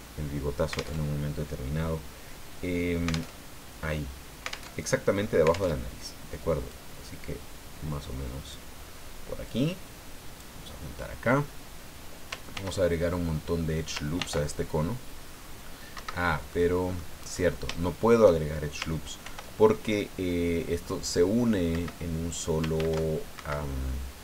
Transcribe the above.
el bigotazo en un momento determinado. Ahí, exactamente debajo de la nariz, ¿de acuerdo? Así que más o menos por aquí. Vamos a juntar acá. Vamos a agregar un montón de edge loops a este cono. Pero cierto, no puedo agregar edge loops porque esto se une en un solo